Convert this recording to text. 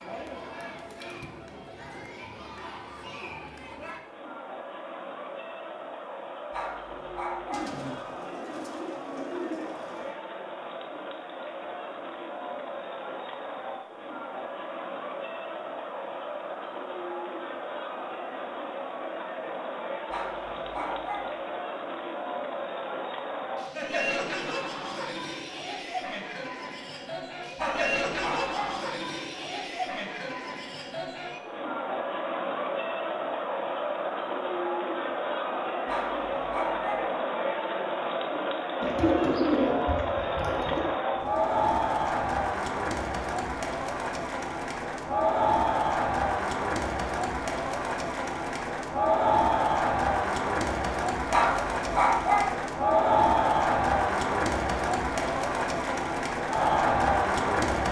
(no speech)